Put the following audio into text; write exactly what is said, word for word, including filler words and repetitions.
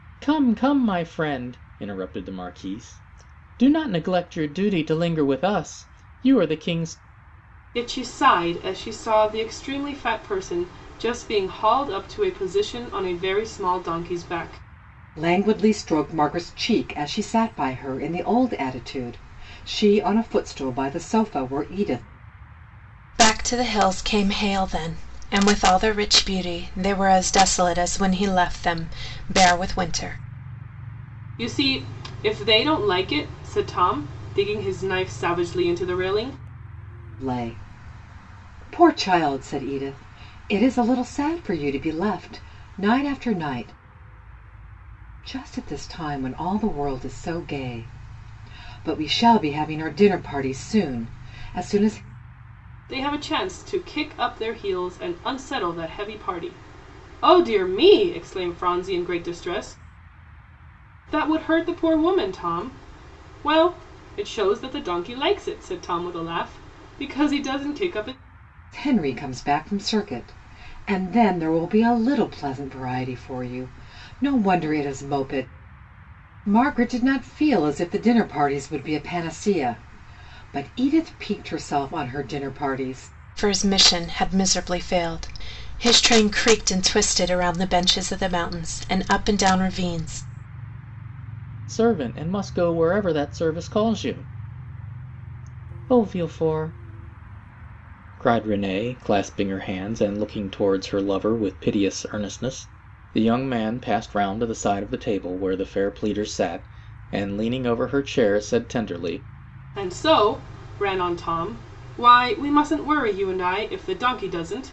"Come, come, my friend," interrupted the marquise, "do not neglect your duty to linger with us. You are the king's—" Yet she sighed as she saw the extremely fat person just being hauled up to a position on a very small donkey's back. Languidly stroked Margaret's cheek as she sat by her in the old attitude, she on a footstool by the sofa where Edith... Back to the hills came Hale then, and with all their rich beauty they were as desolate as when he left them, bare with winter. "You see, if they don't like it," said Tom, digging his knife savagely into the railing. Lay. "Poor child," said Edith, "it is a little sad for you to be left, night after night, just at this time when all the world is so gay. But we shall be having our dinner party soon, as soon as they have a chance to kick up their heels and unsettle that heavy party." "Oh, dear me!" exclaimed Phronsie in great distress. "That would hurt the poor woman, Tom." "Well, it shows that the donkey likes it," said Tom with a laugh, "because he doesn't kick up it." Henry comes back from circuit, and then there will be a little pleasant variety for you. No wonder it is moped. Margaret did not feel as if the dinner parties would be a panacea, but Edith piqued herself on her dinner parties. For his mission had miserably failed. His train creaked and twisted around the benches of the mountains and up and down ravines. "Servant, and must go wherever that service calls you." "Oh, Villefort," cried Renée, clasping her hands and looking towards her lover with piteous earnestness. The young man passed round to the side of the table where the fair pleaders sat, and leaning over her chair said tenderly, "And so," ran on Tom, "why, we mustn't worry, you and I, if the donkey doesn't.